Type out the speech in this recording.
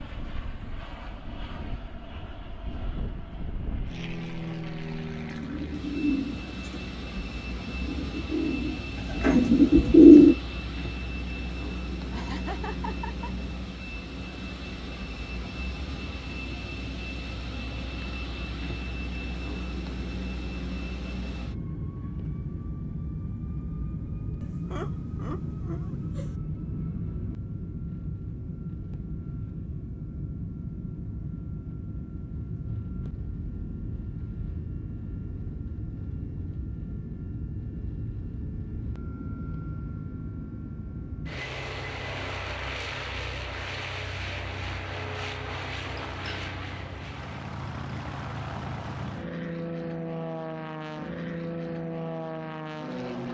(no speech)